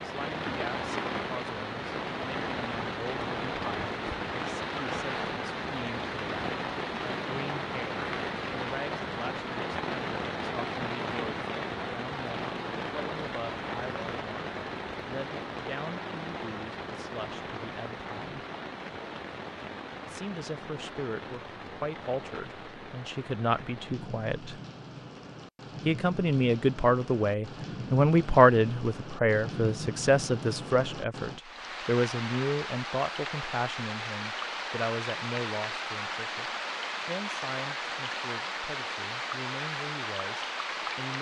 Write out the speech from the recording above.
Sliding the gaps of the causeways, layering on old wooden piles, they sickly signals named for the rag, like green hair, and the rag's collapsed roots and legs often lead north like the brown walnut flowing above high water mark, then down through the ooze and slush to the ebb tide. It seemed as if her spirit were quite altered, and she could not be too quiet. He accompanied me a good part of the way, and when we parted with a prayer for the success of this fresh effort, there was a new and thoughtful compassion in him that I was at no loss to interpret. Then signed Mr. Pettigrew to remain where he was, and